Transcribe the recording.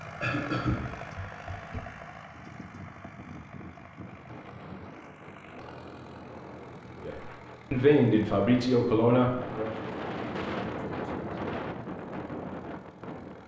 In vain did Fabrizio Colonna